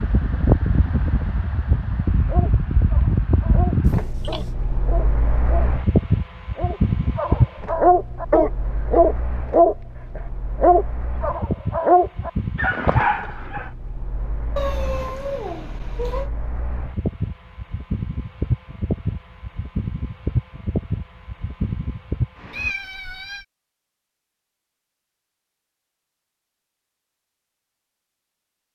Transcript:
(no speech)